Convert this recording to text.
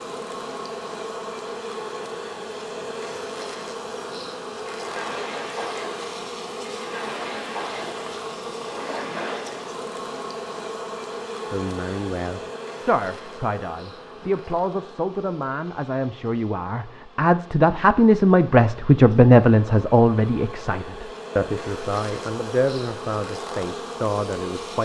Well. Sir, cried I, the applause of so good a man, as I am sure you are, adds to that happiness in my breast which your benevolence has already excited. That is reply, and observing her father's face, saw that it was quite